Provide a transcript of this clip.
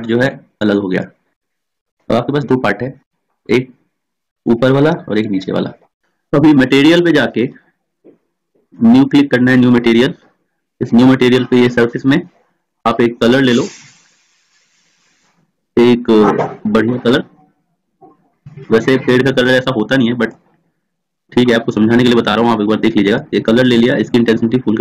जो है अलग हो गया। अब आपके पास दो पार्ट है, एक ऊपर वाला और एक नीचे वाला। तो अभी मटेरियल पे जाके न्यू क्लिक करना है, न्यू मटेरियल। इस न्यू मटेरियल पे ये सरफेस में आप एक कलर ले लो, एक बढ़िया कलर। वैसे पेड़ का कलर ऐसा होता नहीं है, बट ठीक है आपको समझाने के लिए बता रहा हूँ, आप एक बार देख लीजिएगा। ये कलर ले लिया, इसकी इंटेंसिटी फुल